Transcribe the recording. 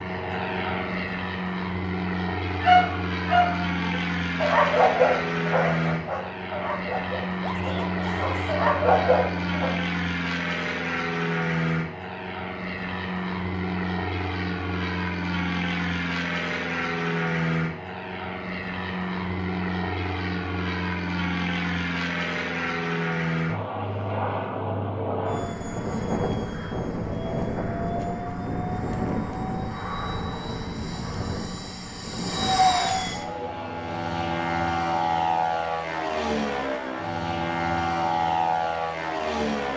(no speech)